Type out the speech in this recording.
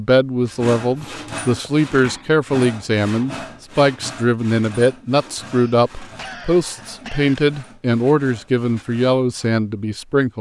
Bed was leveled, the sleepers carefully examined, spikes driven in a bit, nuts screwed up, posts painted, and orders given for yellow sand to be sprinkled.